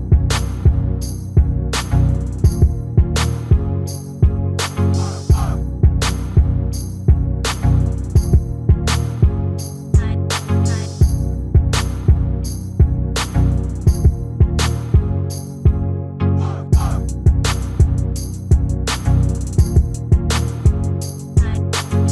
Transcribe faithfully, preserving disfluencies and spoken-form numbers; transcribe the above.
(no speech)